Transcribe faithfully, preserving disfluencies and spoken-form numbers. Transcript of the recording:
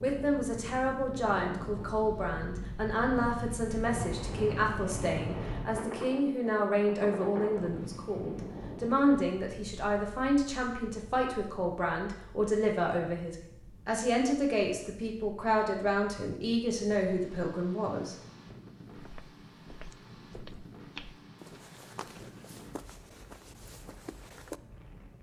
With them was a terrible giant called Colbrand, and Anlaf had sent a message to King Athelstane, as the king who now reigned over all England was called, demanding that he should either find a champion to fight with Colbrand or deliver over his. As he entered the gates, the people crowded round him, eager to know who the pilgrim was.